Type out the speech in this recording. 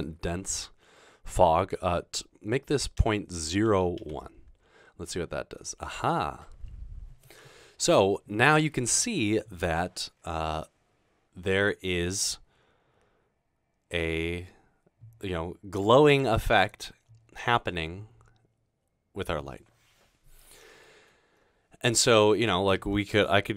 dense fog. Make this 0.01. Let's see what that does. Aha! So now you can see that there is a glowing effect happening with our light. And so, like I could